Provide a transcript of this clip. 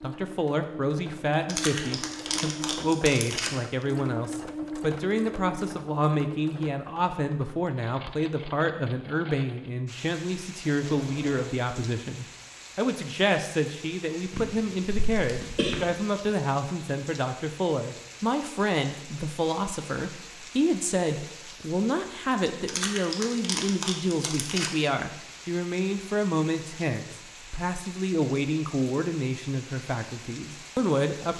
Dr. Fuller, rosy, fat, and 50, obeyed like everyone else. But during the process of lawmaking, he had often, before now, played the part of an urbane and gently satirical leader of the opposition. "I would suggest," said she, "that we put him into the carriage, drive him up to the house, and send for Dr. Fuller." My friend, the philosopher, he had said, "will not have it that we are really the individuals we think we are." She remained for a moment tense, passively awaiting coordination of her faculties. Thornwood, up